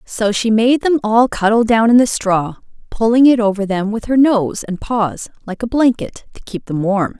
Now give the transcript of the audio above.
So she made them all cuddle down in the straw, pulling it over them with her nose and paws like a blanket to keep them warm.